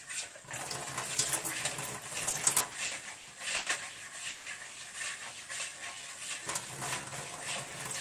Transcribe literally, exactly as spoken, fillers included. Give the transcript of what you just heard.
(no speech)